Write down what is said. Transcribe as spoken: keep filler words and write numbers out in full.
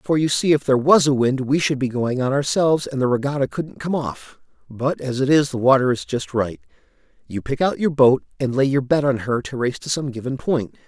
For you see, if there was a wind, we should be going on ourselves, and the regatta couldn't come off. But as it is, the water is just right. You pick out your boat and lay your bet on her to race to some given point.